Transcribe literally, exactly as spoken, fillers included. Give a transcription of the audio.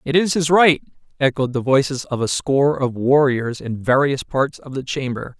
"It is his right," echoed the voices of a score of warriors in various parts of the chamber.